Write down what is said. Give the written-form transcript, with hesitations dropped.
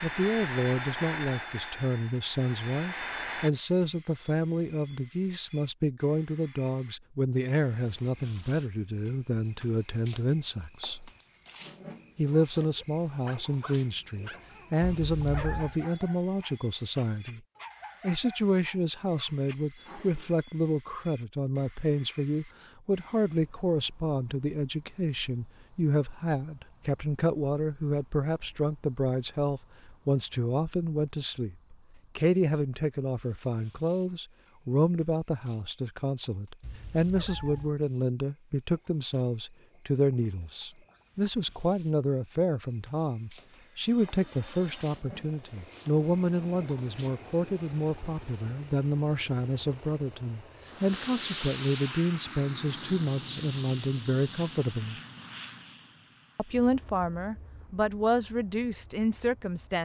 But the old lord does not like this turn in his son's wife, and says that the family of De Guiche must be going to the dogs when the heir has nothing better to do than to attend to insects. He lives in a small house in Green Street, and is a member of the Entomological Society. A situation as housemaid would reflect little credit on my pains for you, would hardly correspond to the education you have had." Captain Cuttwater, who had perhaps drunk the bride's health once too often, went to sleep. Katey, having taken off her fine clothes, roamed about the house disconsolate, and Mrs. Woodward and Linda betook themselves to their needles. This was quite another affair from Tom. She would take the first opportunity. No woman in London is more courted and more popular than the Marchioness of Brotherton, and consequently the Dean spends his 2 months in London very comfortably. Opulent farmer, but was reduced in circumstances.